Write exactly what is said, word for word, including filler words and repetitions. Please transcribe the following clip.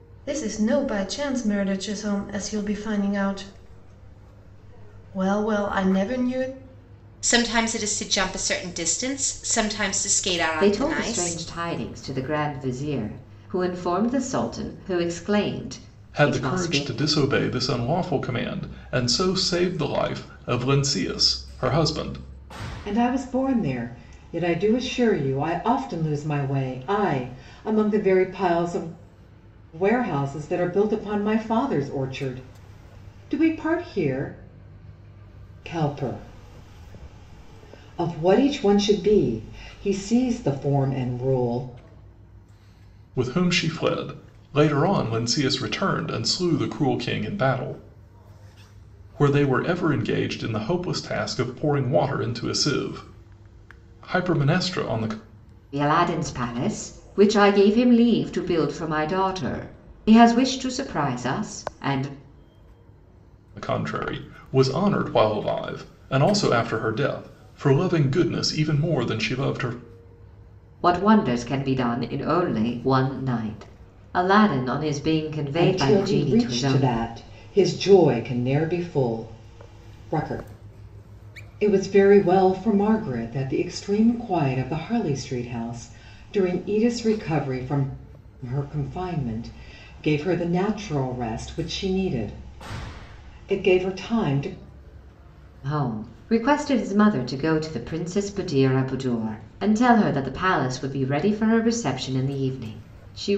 This is no by chance murder, Chisholm, as you'll be finding out. Well, well, I never knew it. Sometimes it is to jump a certain distance, sometimes to skate out on the ice. They told the strange tidings to the Grand Vizier, who informed the Sultan, who exclaimed, "Had the courage to disobey this unlawful command, and so saved the life of Lynceus, her husband." And I was born there, yet I do assure you I often lose my way, I, among the very piles of warehouses that are built upon my father's orchard. Do we part here? Cowper. Of what each one should be, he sees the form and rule. With whom she fled. Later on, Lynceus returned and slew the cruel king in battle. Where they were ever engaged in the hopeless task of pouring water into a sieve. Hypermnestra on the... The Aladdin's palace, which I gave him leave to build for my daughter. He has wished to surprise us, and... the contrary, was honored while alive, and also after her death, for loving goodness even more than she loved her. What wonders can be done in only one night? Aladdin, on his being conveyed Until by the genie to his own... to that, his joy can ne'er be full. Rucker. It was very well for Margaret that the extreme quiet of the Harley Street house, during Edith's recovery from her confinement, gave her the natural rest which she needed. It gave her time to... Home. Requested his mother to go to the Princess Buddir al Buddoor and tell her that the palace would be ready for her reception in the evening. She